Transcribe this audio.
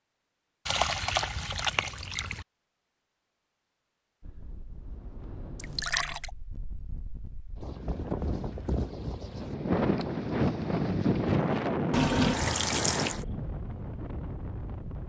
(no speech)